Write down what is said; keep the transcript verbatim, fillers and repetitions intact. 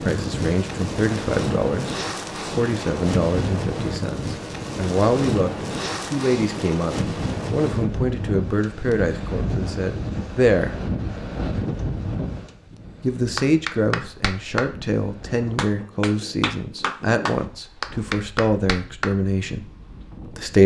Prices ranged from thirty-five dollars to forty-seven dollars and fifty cents. And while we looked, two ladies came up, one of whom pointed to a bird of paradise corpse and said, "There. Give the sage grouse and sharp-tail ten-year closed seasons at once to forestall their extermination." The state